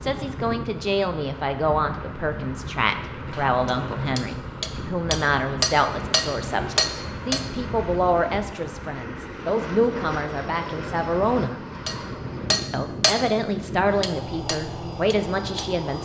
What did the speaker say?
Says he's going to jail me if I go on to the Perkins tract, growled Uncle Henry, to whom the matter was doubtless a sore subject. These people below are Estra's friends. Those newcomers are back in Savarona. Evidently startling the peeper quite as much as she had been